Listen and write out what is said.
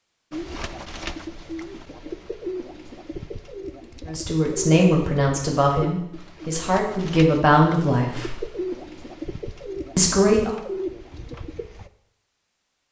When Stuart's name were pronounced above him, his heart would give a bound of life. His great